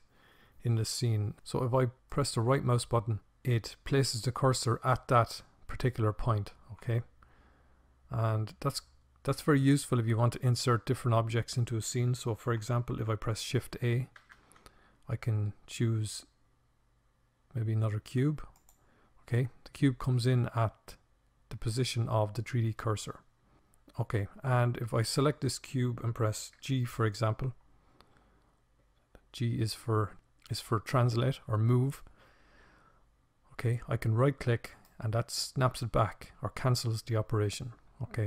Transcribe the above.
in this scene. So if I press the right mouse button, it places the cursor at that particular point, okay? And that's very useful if you want to insert different objects into a scene. So for example, if I press Shift A, I can choose maybe another cube. Okay, the cube comes in at the position of the 3D cursor. Okay, and if I select this cube and press G, for example, G is for translate or move. Okay, I can right click and that snaps it back or cancels the operation. Okay.